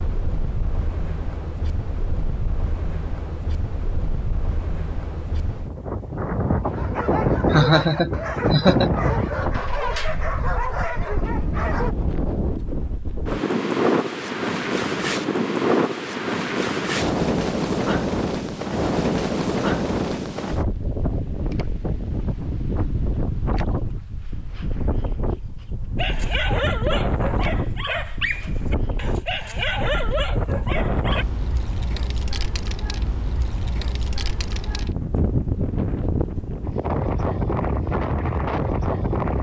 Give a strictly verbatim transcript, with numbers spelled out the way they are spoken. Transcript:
(no speech)